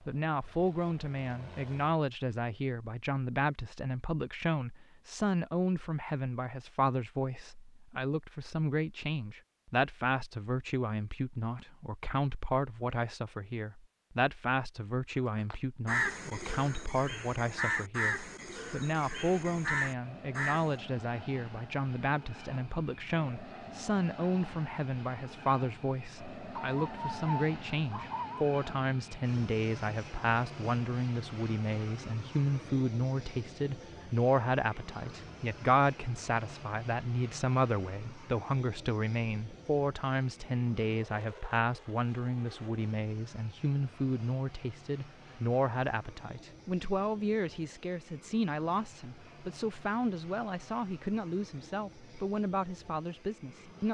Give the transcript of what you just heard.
but now full grown to man, acknowledged, as I hear, by John the Baptist, and in public shown, son owned from heaven by his Father's voice, I looked for some great change. That fast to virtue I impute not, or count part of what I suffer here. That fast to virtue I impute not, or count part of what I suffer here. But now full grown to man, acknowledged, as I hear, by John the Baptist, and in public shown, son owned from heaven by his Father's voice, I looked for some great change. 4 times 10 days I have passed wandering this woody maze, and human food nor tasted, nor had appetite. Yet God can satisfy that need some other way, though hunger still remain. 4 times 10 days I have passed wandering this woody maze, and human food nor tasted, nor had appetite. When 12 years he scarce had seen, I lost him, but so found as well I saw he could not lose himself, but went about his Father's business.